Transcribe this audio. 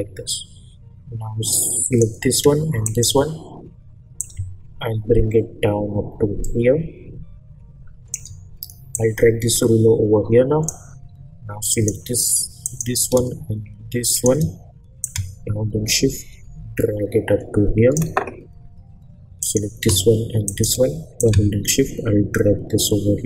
like this. Now select this one and this one. I'll bring it down up to here. I'll drag this ruler over here now. Now select this one and this one. Hold on shift, drag it up to here. Select this one and this one. By holding shift, I'll drag this over here.